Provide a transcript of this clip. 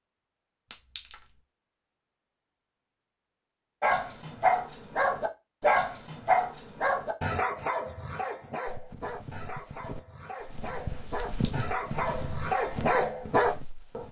(no speech)